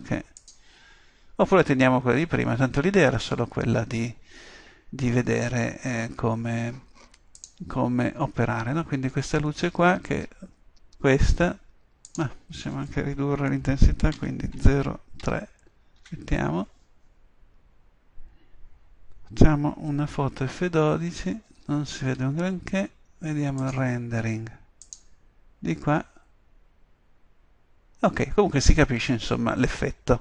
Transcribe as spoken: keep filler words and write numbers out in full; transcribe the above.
Okay. Oppure tendiamo quella di prima, tanto l'idea era solo quella di, di vedere eh, come, come operare, no? Quindi questa luce qua, che questa, ah, possiamo anche ridurre l'intensità, quindi zero virgola tre, mettiamo, facciamo una foto effe dodici, non si vede un granché, vediamo il rendering di qua. Ok, comunque si capisce insomma l'effetto.